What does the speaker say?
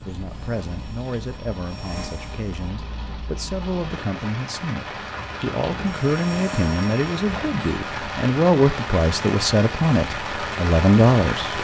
was not present, nor is it ever upon such occasions, but several of the company had seen it, who all concurred in the opinion that it was a good boot, and well worth the price that was set upon it, $11.